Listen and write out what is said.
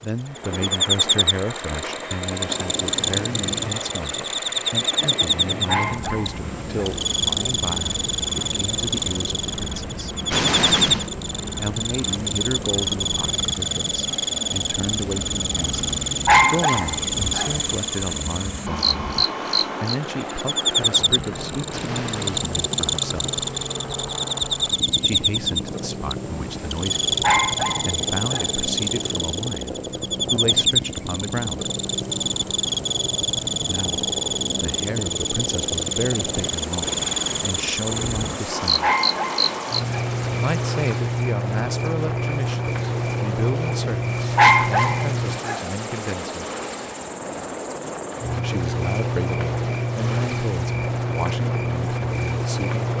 Then the maiden dressed her hair afresh, and made herself look very neat and smart, and everyone admired and praised her, till by and by it came to the ears of the Princess. Now the maiden hid her gold in the pocket of her dress, and turned away from the castle, to go alone and so collected a large basket, and then she plucked at a sprig of sweet-smelling rosemary for herself. She hastened to the spot from which the noise came, and found it proceeded from a lion, who lay stretched upon the ground. Now the hair of the Princess was very thick and long, and shone like the sun. You might say that we are master electronicians. We build in circuits, and transistors, and condensers. She was glad of great ability, and ran towards him, washing the wound from him with soothing